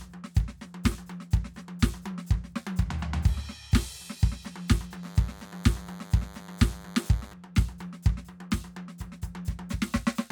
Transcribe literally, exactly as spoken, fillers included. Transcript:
(no speech)